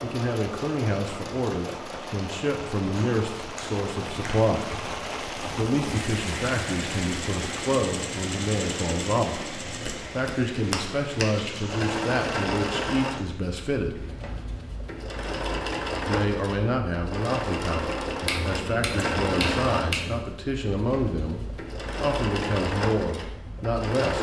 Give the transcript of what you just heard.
You can have a clearinghouse for orders when shipped from the nearest source of supply. The least efficient factories can be forced closed when demand falls off. Factories can be specialized to produce that for which each is best fitted. May or may not have monopoly power. As factories grow in size, competition among them often becomes more, not less,